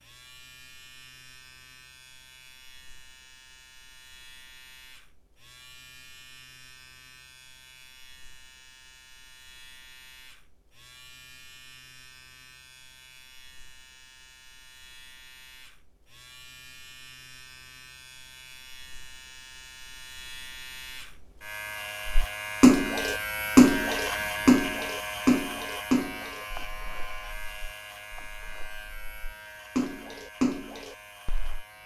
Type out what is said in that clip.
(no speech)